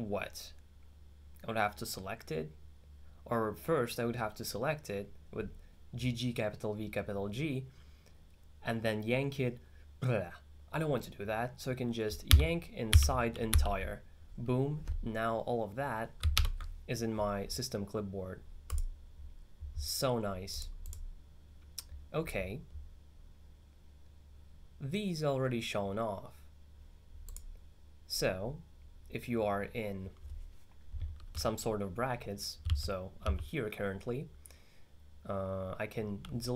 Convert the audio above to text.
what? I would have to select it, or first I would have to select it with GG capital V capital G, and then yank it. Blah. I don't want to do that, so I can just yank inside entire. Boom, now all of that is in my system clipboard. So nice. Okay. These already shown off. So if you are in some sort of brackets, so I'm here currently, I can delete